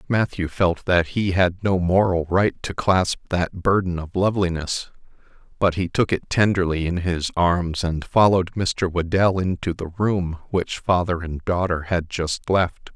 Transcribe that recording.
Matthew felt that he had no moral right to clasp that burden of loveliness, but he took it tenderly in his arms and followed Mr. Waddell into the room which father and daughter had just left.